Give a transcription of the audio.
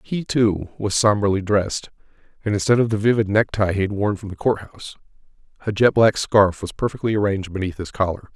He, too, was somberly dressed, and instead of the vivid necktie he had worn from the courthouse, a jet-black scarf was perfectly arranged beneath his collar.